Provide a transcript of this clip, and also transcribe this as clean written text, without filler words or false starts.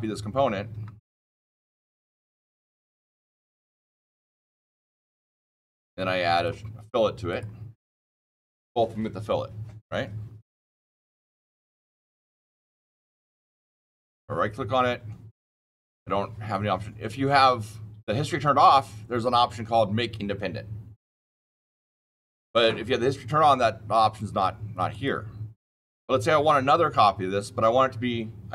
this component. Then I add a fillet to it. Both of them with the fillet, right? I right click on it. I don't have any option. If you have the history turned off, there's an option called make independent. But if you have the history turned on, that option's not here. But let's say I want another copy of this, but I want it to be